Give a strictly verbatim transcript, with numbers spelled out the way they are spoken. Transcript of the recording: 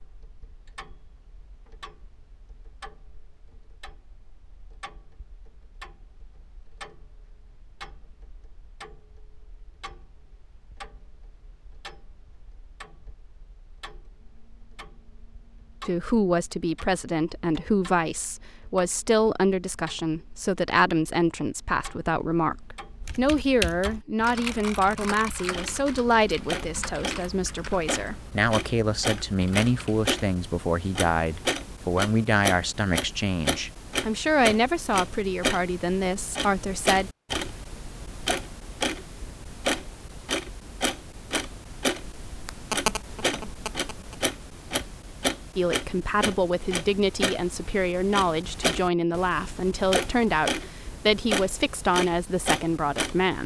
To who was to be president and who vice was still under discussion, so that Adam's entrance passed without remark. No hearer, not even Bartle Massey, was so delighted with this toast as Mister Poyser. Now Akela said to me many foolish things before he died, for when we die our stomachs change. I'm sure I never saw a prettier party than this, Arthur said. Feel it compatible with his dignity and superior knowledge to join in the laugh, until it turned out that he was fixed on as the second broadest man.